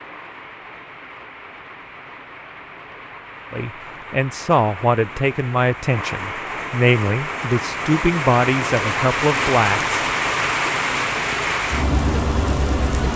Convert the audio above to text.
and saw what had taken my attention, namely, the stooping bodies of a couple of blacks